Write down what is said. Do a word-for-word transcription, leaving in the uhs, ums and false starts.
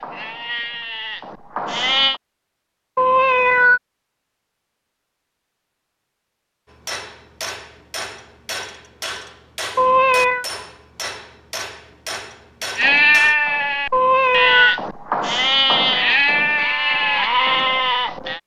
(no speech)